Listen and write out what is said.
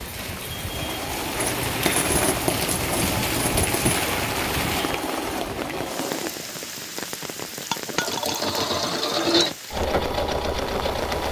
(no speech)